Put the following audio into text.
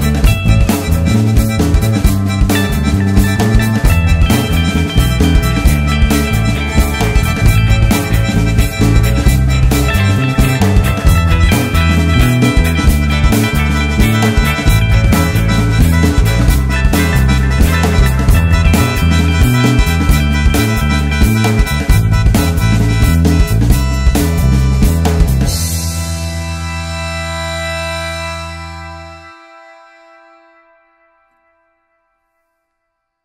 (no speech)